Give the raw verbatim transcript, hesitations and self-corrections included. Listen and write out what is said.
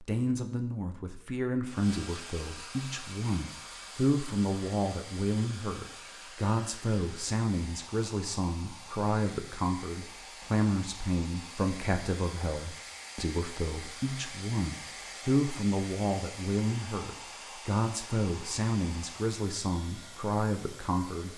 Danes of the north with fear and frenzy were filled, each one who from the wall that wailing heard God's foe sounding his grisly song, cry of the conquered, clamorous pain from captive of hell. They were filled, each one who from the wall that wailing heard God's foe sounding his grisly song, cry of the conquered,